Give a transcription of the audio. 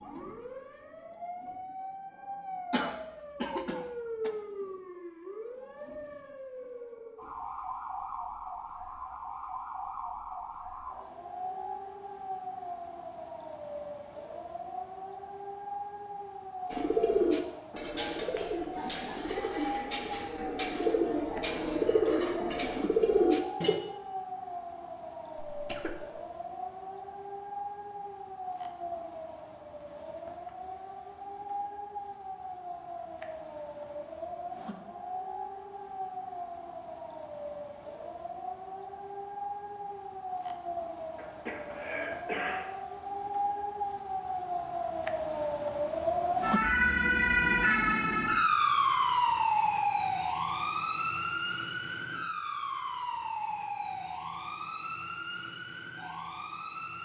(no speech)